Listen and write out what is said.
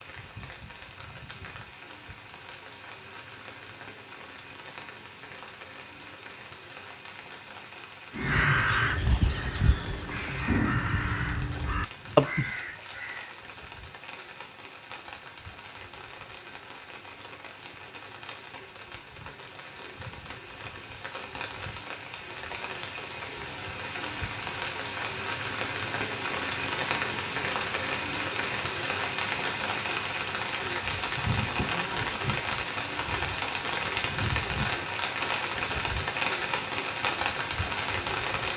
(no speech)